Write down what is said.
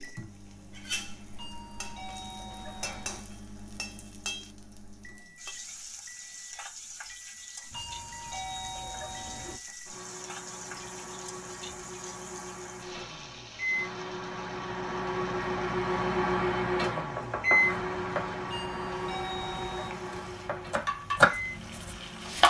(no speech)